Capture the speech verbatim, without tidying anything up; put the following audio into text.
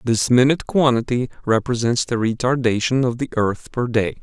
This minute quantity represents the retardation of the Earth per day.